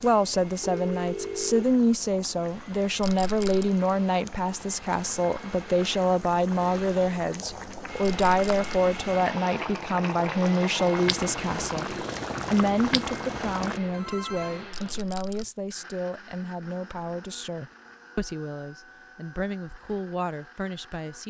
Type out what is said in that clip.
Well, said the 7 knights, sithen ye say so, there shall never lady nor knight pass this castle but they shall abide maugre their heads, or die therefore till that knight be come by whom we shall lose this castle. And then he took the crown and went his way, and Sir Melias lay still and had no power to stir. Pussy willows, and brimming with cool water, furnished by a sea